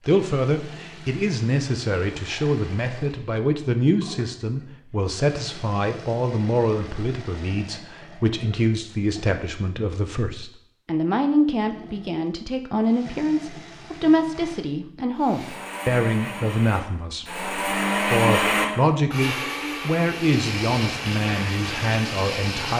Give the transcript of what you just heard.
Still further, it is necessary to show the method by which the new system will satisfy all the moral and political needs which induced the establishment of the first. And the mining camp began to take on an appearance of domesticity and home. Bearing of anathemas. Or, logically, where is the honest man whose hands are entirely